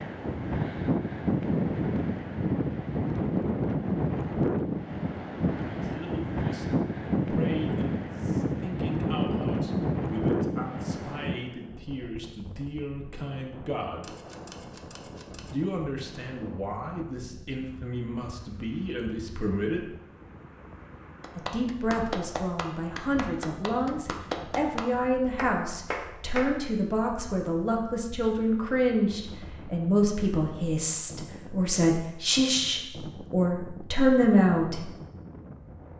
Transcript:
Philosophies, brains thinking out loud, with uninspired tears to dear kind God. Do you understand why this infamy must be and is permitted? A deep breath was drawn by hundreds of lungs. Every eye in the house turned to the box where the luckless children cringed, and most people hissed or said, "Shish!" or "Turn them out."